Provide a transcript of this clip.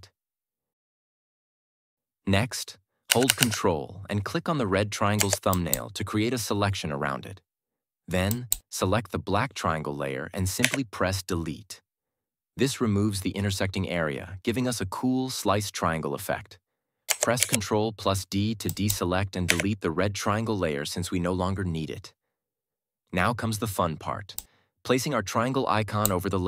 select. Next, hold Ctrl and click on the red triangle's thumbnail to create a selection around it. Then, select the black triangle layer and simply press Delete. This removes the intersecting area, giving us a cool sliced triangle effect. Press Ctrl+D to deselect and delete the red triangle layer since we no longer need it. Now comes the fun part, placing our triangle icon over the